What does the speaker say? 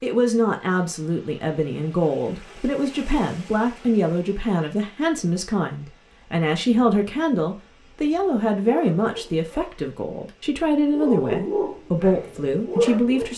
It was not absolutely ebony and gold, but it was Japan, black and yellow Japan of the handsomest kind, and as she held her candle, the yellow had very much the effect of gold. She tried it another way. A bolt flew, and she believed herself